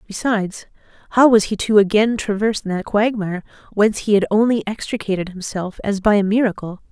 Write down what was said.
Besides, how was he to again traverse that quagmire, whence he had only extricated himself as by a miracle?